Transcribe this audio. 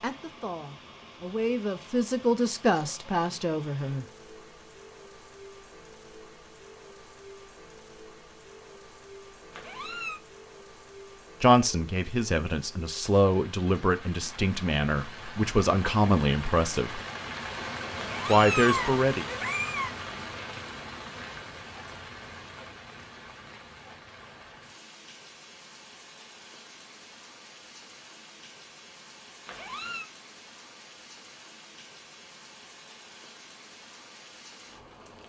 At the thought, a wave of physical disgust passed over her. Johnson gave his evidence in a slow, deliberate, and distinct manner, which was uncommonly impressive. Why, there's Baretti.